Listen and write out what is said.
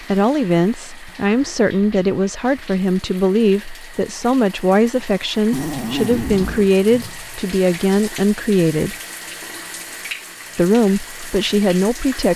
At all events, I am certain that it was hard for him to believe that so much wise affection should have been created to be again uncreated. The room, but she had no pretext